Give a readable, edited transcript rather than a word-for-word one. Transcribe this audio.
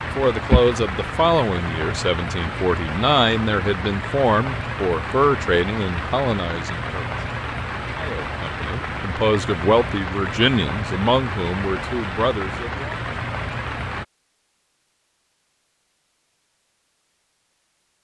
Before the close of the following year, 1749, there had been formed, for fur trading and colonizing purposes, a Ohio company composed of wealthy Virginians, among whom were two brothers of